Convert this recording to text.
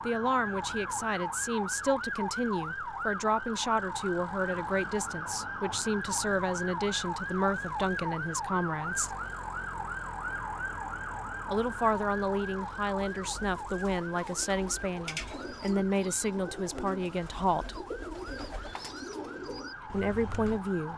The alarm which he excited seemed still to continue, for a dropping shot or two were heard at a great distance, which seemed to serve as an addition to the mirth of Duncan and his comrades. A little farther on the leading, Highlander snuffed the wind like a setting spaniel, and then made a signal to his party again to halt. In every point of view,